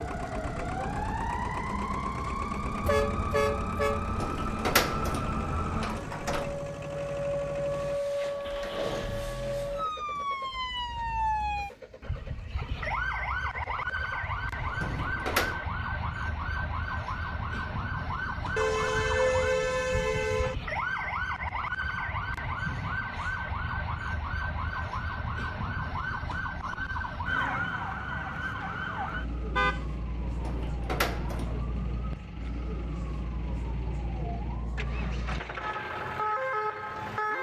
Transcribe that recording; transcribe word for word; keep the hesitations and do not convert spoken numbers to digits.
(no speech)